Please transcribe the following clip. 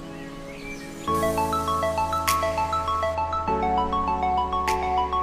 (no speech)